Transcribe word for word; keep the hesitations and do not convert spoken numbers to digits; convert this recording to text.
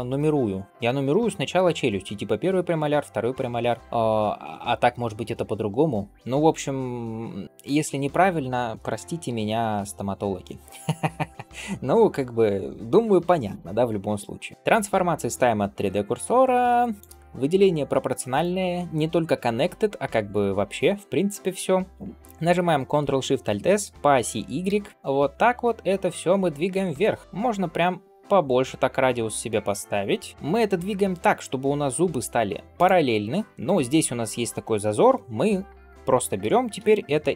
нумерую. Я нумерую сначала челюсти, типа первый премоляр, второй премоляр, а, а так, может быть, это по-другому. Ну, в общем, если неправильно, простите меня, стоматологи. Ну, как бы, думаю, понятно, да, в любом случае. Трансформации ставим от три дэ курсора. Выделение пропорциональное, не только connected, а как бы вообще, в принципе, все. Нажимаем контрол-шифт-альт-эс по оси Y. Вот так вот это все мы двигаем вверх. Можно прям побольше так радиус себе поставить. Мы это двигаем так, чтобы у нас зубы стали параллельны. Но здесь у нас есть такой зазор. Мы просто берем теперь это